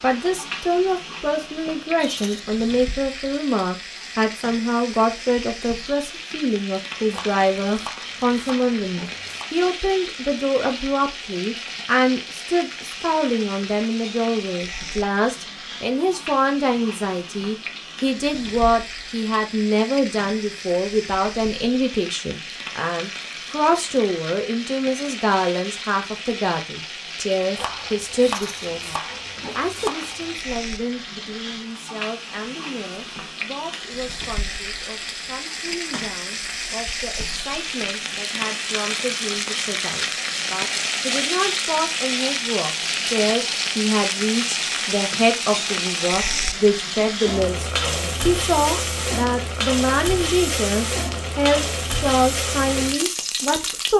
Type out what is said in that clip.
But this tone of personal aggression on the maker of the remark had somehow got rid of the oppressive feeling of his driver, Consamandana. He opened the door abruptly and stood scowling on them in the doorway. At last, in his fond anxiety, he did what he had never done before without an invitation, and crossed over into Mrs. Garland's half of the garden. There he stood before her. As the distance lengthened between himself and the mirror, Bob was conscious of some cooling down of the excitement that had prompted him to sit out. But he did not pause in his walk till he had reached the head of the river which fed the mills. He saw that the man in Gaiters held Charles kindly but so